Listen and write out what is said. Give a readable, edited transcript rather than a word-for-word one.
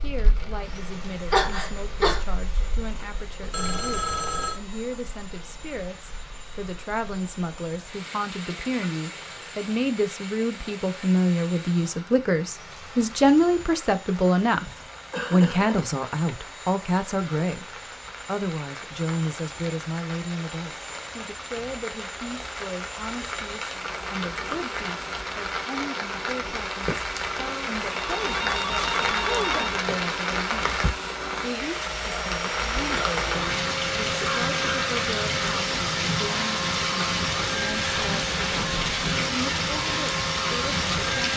Here, light is admitted and smoke discharged through an aperture in the roof, and here the scent of spirits, for the traveling smugglers who haunted the Pyrenees had made this rude people familiar with the use of liquors, was generally perceptible enough. When candles are out, all cats are grey. Otherwise, Joan is as good as my lady in the dark. He declared that his beasts were as honest beasts and as good beasts as any in the whole province, and that they had a right to be over the land of their youth. They reached the site of Greenberg, which the dark of the Brazil compound and beyond the and saw in which overlooked the